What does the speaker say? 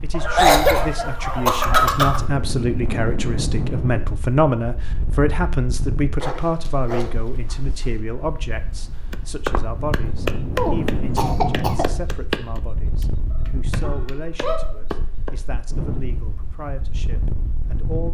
It is true that this attribution is not absolutely characteristic of mental phenomena, for it happens that we put a part of our ego into material objects, such as our bodies, and even into objects separate from our bodies, and whose sole relation to us is that of a legal proprietorship, and all